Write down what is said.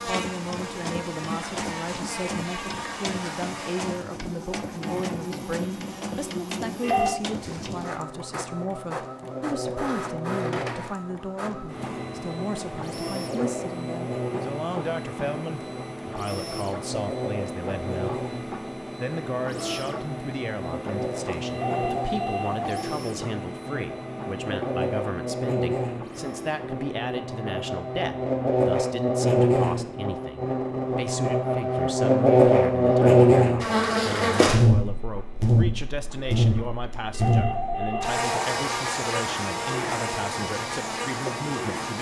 pausing a moment to enable the master to write a certain method of clearing the dung agar from the book and rolling in his brain, Mr. Snackly proceeded to inquire after Sister Morpha. He was surprised and moved to find the door open, still more surprised to find Bliss sitting there. So long, Dr. Feldman, Pilot called softly as they let him out. Then the guards shoved him through the airlock into the station. The people wanted their troubles handled free, which meant by government spending, since that could be added to the national debt, thus didn't seem to cost anything. A suited figure suddenly appeared in the tiny airlock, a coil of rope. Reach your destination, you are my passenger, and entitled to every consideration of any other passenger except freedom of movement.